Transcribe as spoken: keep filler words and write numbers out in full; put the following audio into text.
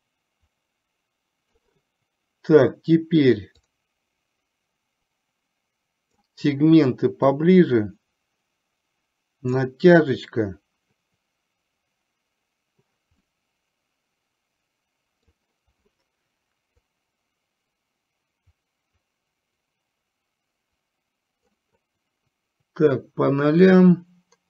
Так, теперь сегменты поближе, натяжечка. Так, по нолям.